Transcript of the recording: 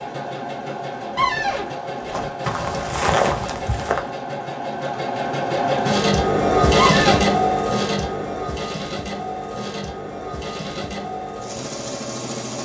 (no speech)